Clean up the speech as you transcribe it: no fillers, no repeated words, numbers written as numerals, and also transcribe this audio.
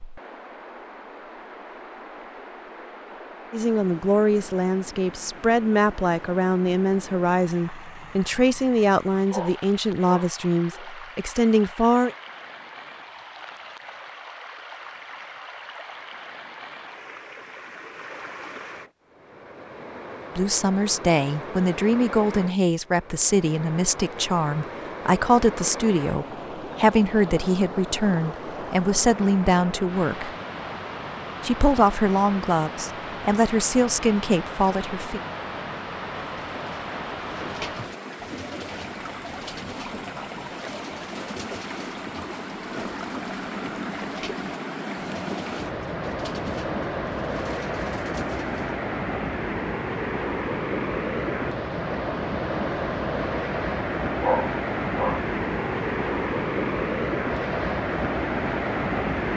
Gazing on the glorious landscape spread map-like around the immense horizon and tracing the outlines of the ancient lava streams extending far blue summer's day, when the dreamy golden haze wrapped the city in a mystic charm, I called at the studio, having heard that he had returned and was settling down to work. She pulled off her long gloves and let her sealskin cape fall at her feet.